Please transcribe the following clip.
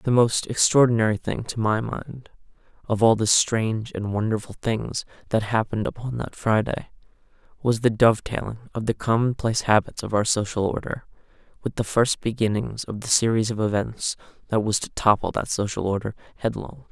The most extraordinary thing to my mind, of all the strange and wonderful things that happened upon that Friday, was the dovetailing of the commonplace habits of our social order, with the first beginnings of the series of events that was to topple that social order headlong.